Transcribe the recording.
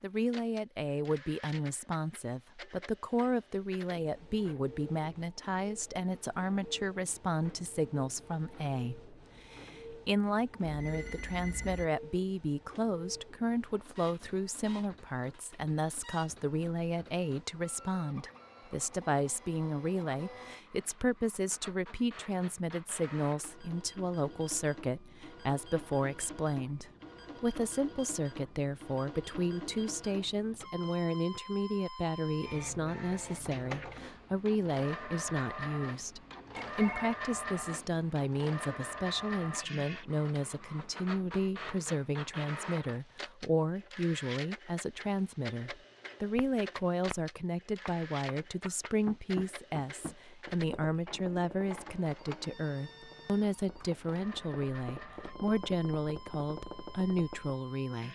The relay at A would be unresponsive, but the core of the relay at B would be magnetized and its armature respond to signals from A. In like manner, if the transmitter at B be closed, current would flow through similar parts and thus cause the relay at A to respond. This device being a relay, its purpose is to repeat transmitted signals into a local circuit, as before explained. With a simple circuit, therefore, between two stations and where an intermediate battery is not necessary, a relay is not used. In practice, this is done by means of a special instrument known as a continuity-preserving transmitter, or, usually, as a transmitter. The relay coils are connected by wire to the spring piece S, and the armature lever is connected to earth, known as a differential relay, more generally called a neutral relay.